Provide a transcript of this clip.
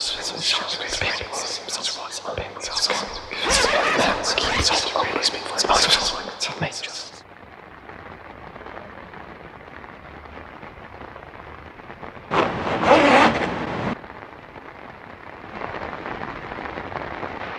(no speech)